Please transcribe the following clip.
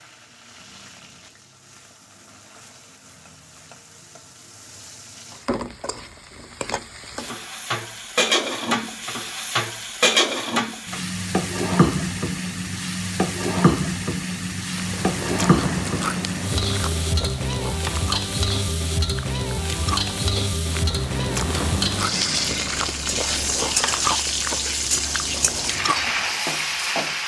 (no speech)